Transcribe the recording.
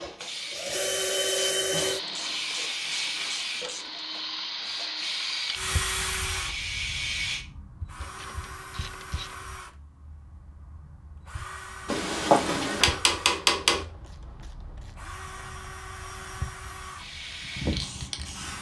(no speech)